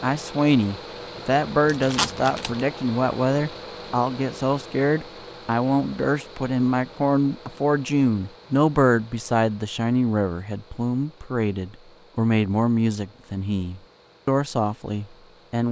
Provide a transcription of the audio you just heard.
I Sweeney, if that bird doesn't stop predicting wet weather, I'll get so scared I won't durst put in my corn afore June." No bird beside the shining river had plume paraded or made more music than he. Soar softly, and